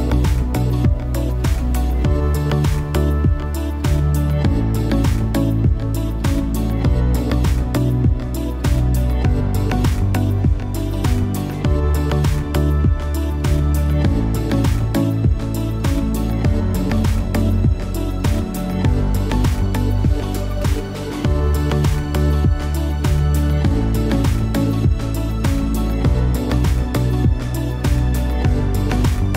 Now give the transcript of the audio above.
(no speech)